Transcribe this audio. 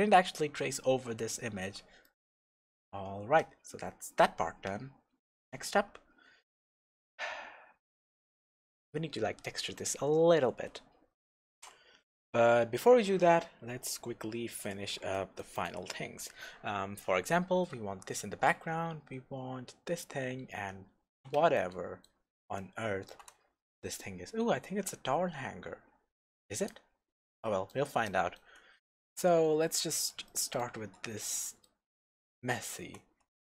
didn't actually trace over this image. All right, so that's that part done. Next up, we need to like texture this a little bit. But before we do that, let's quickly finish up the final things. For example, we want this in the background, we want this thing, and whatever on earth this thing is. Ooh, I think it's a towel hanger. Is it? Oh well, we'll find out. So let's just start with this messy